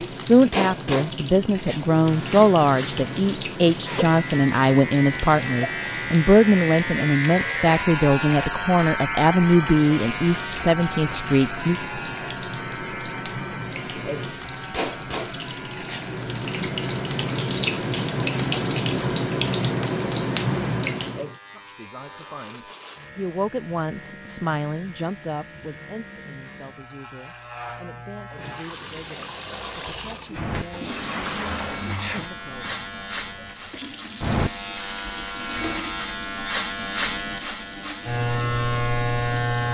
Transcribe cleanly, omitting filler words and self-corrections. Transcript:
Soon after, the business had grown so large that E.H. Johnson and I went in as partners, and Bergman rented an immense factory building at the corner of Avenue B and East 17th Street. He awoke at once, smiling, jumped up, was instantly himself as usual, and advanced to greet the resident.